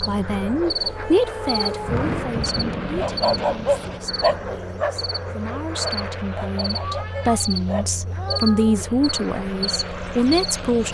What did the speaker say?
By then, we had fared 4,860 ways from our starting point. Specimens from these waterways were next brought